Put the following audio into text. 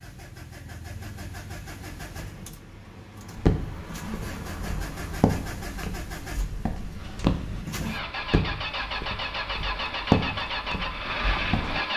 (no speech)